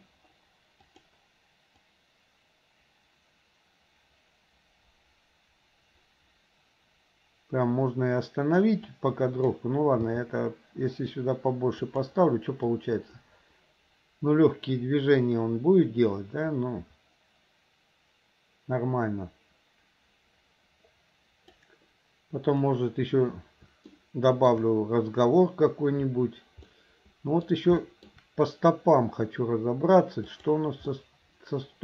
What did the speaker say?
Прям можно и остановить покадровку. Ну ладно, это если сюда побольше поставлю, что получается? Ну, легкие движения он будет делать, да? Ну, нормально. Потом, может, еще добавлю разговор какой-нибудь. Ну, вот еще по стопам хочу разобраться, что у нас со